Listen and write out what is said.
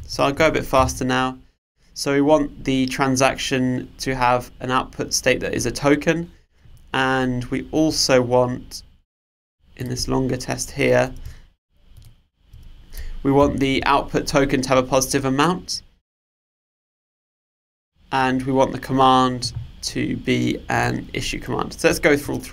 So I'll go a bit faster now. So we want the transaction to have an output state that is a token, and we also want, in this longer test here, we want the output token to have a positive amount, and we want the command to be an issue command. So let's go through all three.